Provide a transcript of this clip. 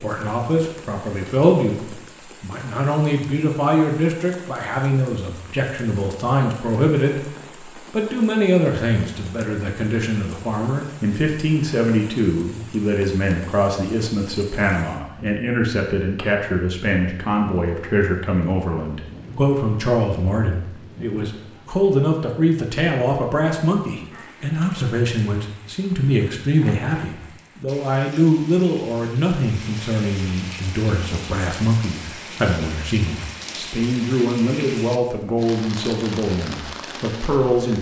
For an office properly filled, you might not only beautify your district by having those objectionable signs prohibited, but do many other things to better the condition of the farmer. In 1572, he led his men across the Isthmus of Panama and intercepted and captured a Spanish convoy of treasure coming overland. Quote from Charles Martin: "It was cold enough to freeze the tail off a brass monkey," an observation which seemed to me extremely happy, though I knew little or nothing concerning the endurance of brass monkeys, having never seen them. Spain drew unlimited wealth of gold and silver bullion, of pearls and